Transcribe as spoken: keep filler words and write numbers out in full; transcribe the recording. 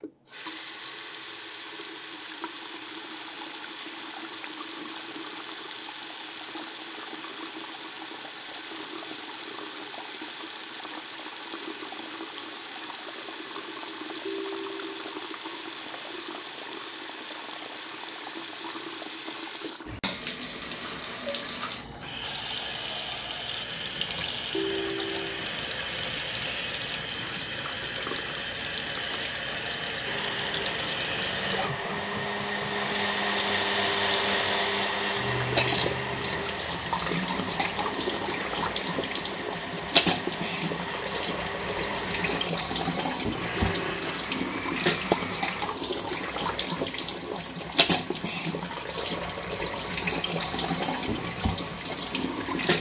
(no speech)